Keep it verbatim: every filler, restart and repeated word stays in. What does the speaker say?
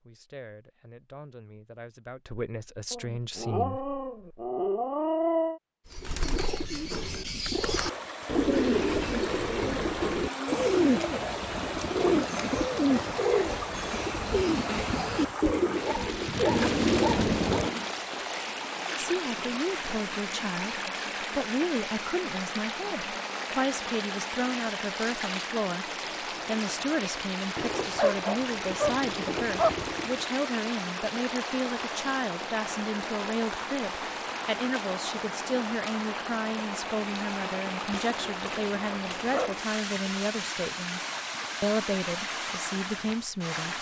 We stared, and it dawned on me that I was about to witness a strange scene. See how for you, poor dear child. But really, I couldn't raise my head. Twice Katie was thrown out of her berth on the floor. Then the stewardess came and fixed a sort of movable side to the berth, which held her in, but made her feel like a child fastened into a railed crib. At intervals she could still hear Amy crying and scolding her mother, and conjectured that they were having a dreadful time of it in the other stateroom. The gale abated, the sea became smoother,